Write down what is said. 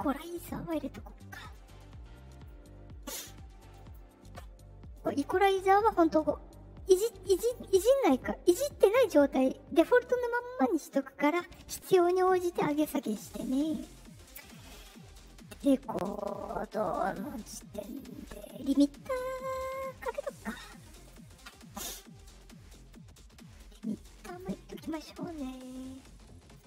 コラインサーは入れとこうか。イコライザーは本当いじんないか、いじってない状態、デフォルトのまんまにしとくから、必要に応じて上げ下げしてね。レコードの時点で、リミッターかけとくか。リミッターもいっときましょうね。